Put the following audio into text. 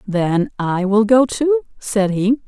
"Then I will go too," said he.